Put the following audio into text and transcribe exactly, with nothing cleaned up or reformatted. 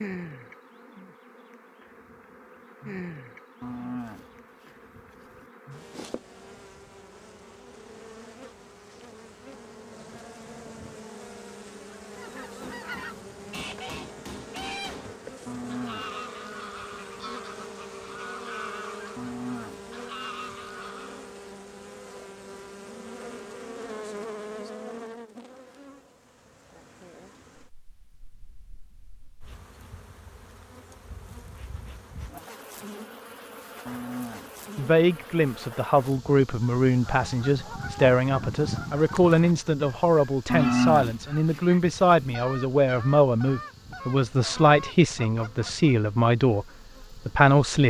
Vague glimpse of the huddled group of marooned passengers staring up at us. I recall an instant of horrible tense silence, and in the gloom beside me I was aware of Moa move. It was the slight hissing of the seal of my door. The panel slid.